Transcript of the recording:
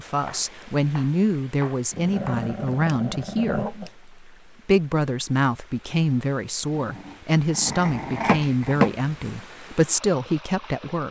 fuss when he knew there was anybody around to hear. Big Brother's mouth became very sore, and his stomach became very empty, but still he kept at work.